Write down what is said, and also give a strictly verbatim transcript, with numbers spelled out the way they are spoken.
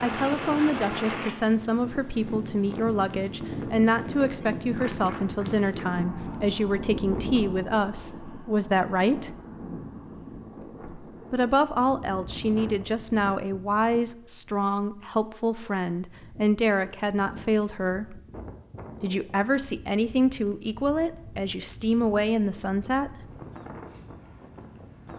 I telephoned the Duchess to send some of her people to meet your luggage and not to expect you herself until dinner time, as you were taking tea with us. Was that right? But above all else she needed just now a wise, strong, helpful friend, and Derek had not failed her. Did you ever see anything to equal it, as you steam away in the sunset?